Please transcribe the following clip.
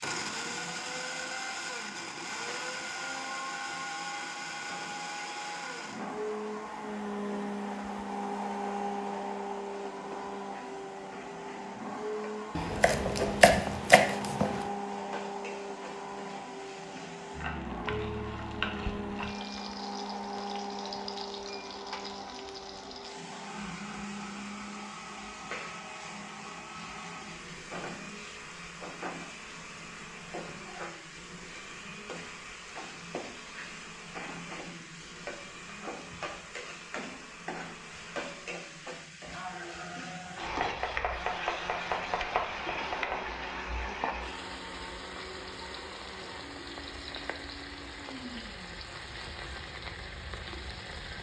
(no speech)